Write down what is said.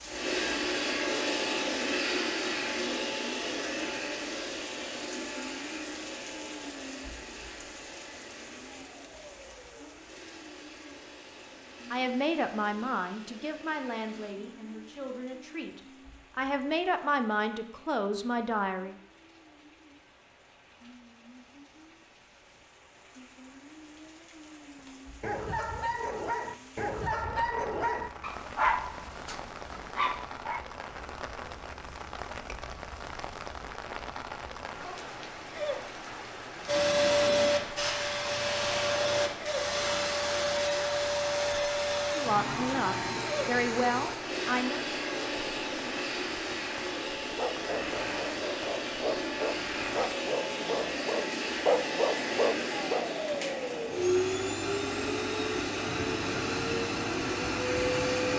I have made up my mind to give my landlady and her children a treat. I have made up my mind to close my diary. Lock me up. Very well, I know.